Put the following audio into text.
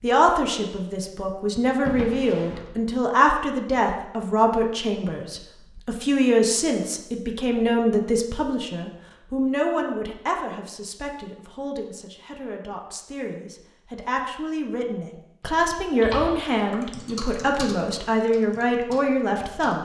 The authorship of this book was never revealed until after the death of Robert Chambers. A few years since, it became known that this publisher, whom no one would ever have suspected of holding such heterodox theories, had actually written it. Clasping your own hand, you put uppermost either your right or your left thumb.